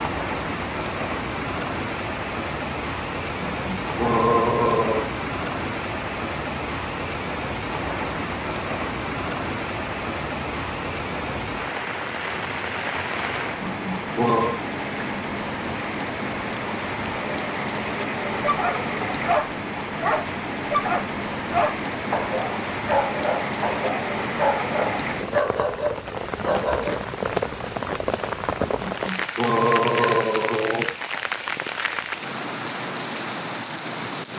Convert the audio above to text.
(no speech)